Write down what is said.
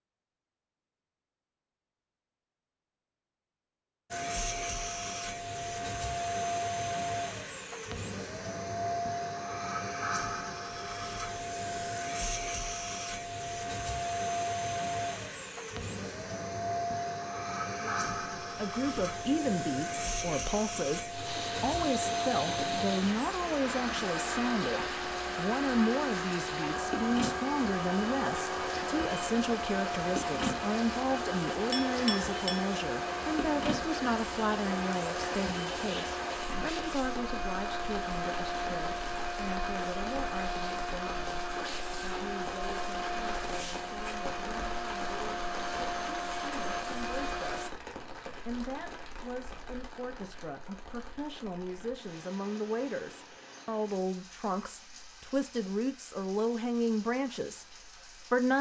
A group of even beats, or pulses, always felt, though not always actually sounded, one or more of these beats being stronger than the rest. Two essential characteristics are involved in the ordinary musical measure. And though this was not a flattering way of stating the case, Ermengarde was obliged to admit it was true, and after a little more argument they agreed that he was very satisfactory in showing that he had already put his strength in both best, and that was an orchestra of professional musicians among the waiters. Gnarled old trunks, twisted roots, or low-hanging branches. For